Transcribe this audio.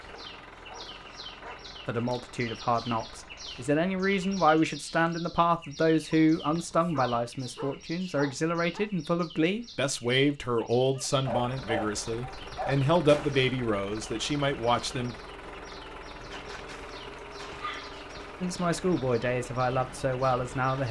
for the multitude of hard knocks. Is there any reason why we should stand in the path of those who, unstung by life's misfortunes, are exhilarated and full of glee? Bess waved her old sunbonnet vigorously and held up the baby rose that she might watch them. Since my schoolboy days have I loved so well as now the